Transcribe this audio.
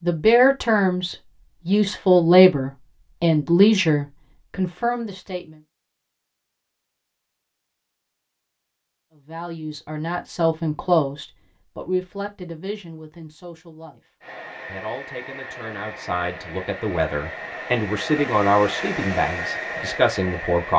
The bare terms useful labor and leisure confirm the statement values are not self-enclosed, but reflect a division within social life. We had all taken a turn outside to look at the weather, and were sitting on our sleeping bags discussing the poor